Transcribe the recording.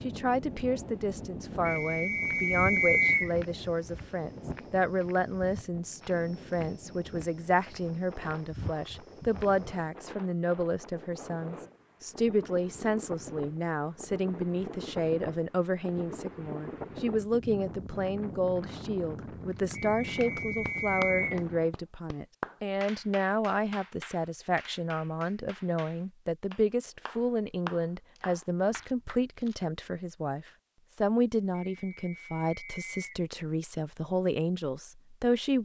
She tried to pierce the distance far away, beyond which lay the shores of France, that relentless and stern France which was exacting her pound of flesh, the blood tax, from the noblest of her sons. Stupidly, senselessly, now, sitting beneath the shade of an overhanging sycamore, she was looking at the plain gold shield with the star-shaped little flower engraved upon it. And now I have the satisfaction, Armand, of knowing that the biggest fool in England has the most complete contempt for his wife. Some we did not even confide to Sister Teresa of the Holy Angels, though she